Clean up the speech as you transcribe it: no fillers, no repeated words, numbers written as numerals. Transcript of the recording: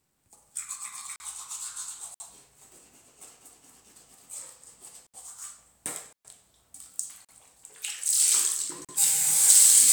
(no speech)